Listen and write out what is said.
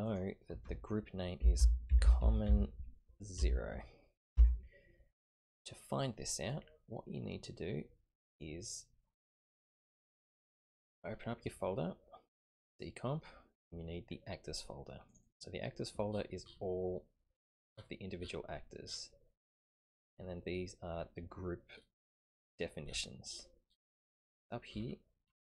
know that the group name is common 0. To find this out, what you need to do is open up your folder, decomp, you need the actors folder. So the actors folder is all of the individual actors. And then these are the group definitions. Up here,